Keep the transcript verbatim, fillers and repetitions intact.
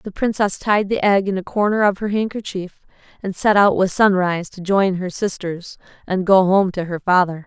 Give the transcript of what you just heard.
The princess tied the egg in a corner of her handkerchief and set out with Sunrise to join her sisters and go home to her father.